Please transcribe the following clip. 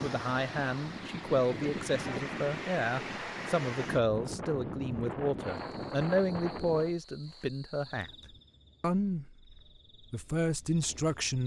With a high hand, she quelled the excesses of her hair, some of the curls still agleam with water, and knowingly poised and pinned her hat. The first instruction